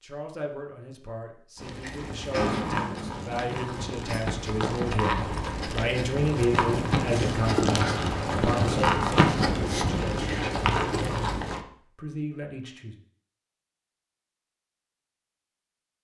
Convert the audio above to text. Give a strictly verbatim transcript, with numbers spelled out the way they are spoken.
Charles Edward, on his part, seeking to the show the value which is attached to his lordship by entering the vehicle as a compromise upon circumstances. Proceed, let each choose.